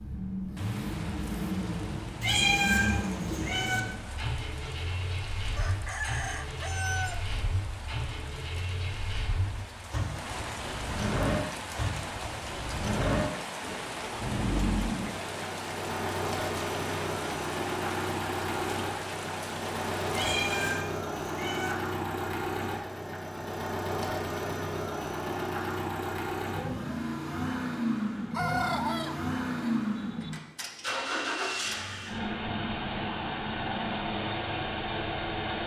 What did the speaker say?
(no speech)